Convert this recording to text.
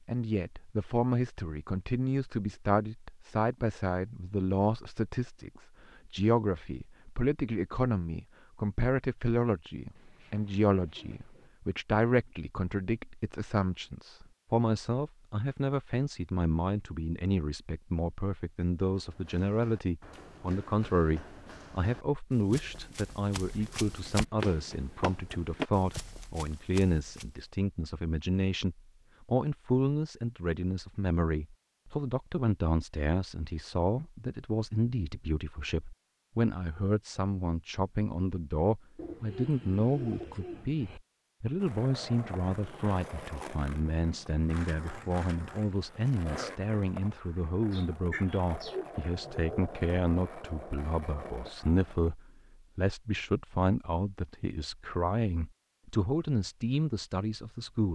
And yet the former history continues to be studied side by side with the laws of statistics, geography, political economy, comparative philology, and geology, which directly contradict its assumptions. For myself, I have never fancied my mind to be in any respect more perfect than those of the generality. On the contrary, I have often wished that I were equal to some others in promptitude of thought, or in clearness and distinctness of imagination, or in fullness and readiness of memory. For the doctor went downstairs, and he saw that it was indeed a beautiful ship. When I heard someone chopping on the door, I didn't know who it could be. The little boy seemed rather frightened to find a man standing there before him, and all those animals staring in through the hole in the broken door. He has taken care not to blubber or sniffle, lest we should find out that he is crying, to hold in esteem the studies of the school.